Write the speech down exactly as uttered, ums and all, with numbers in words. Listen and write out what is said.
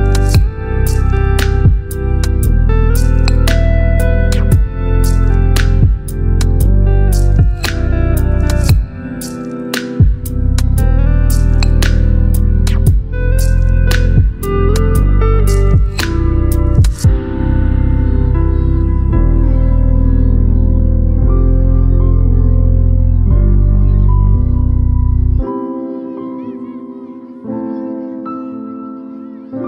(no speech)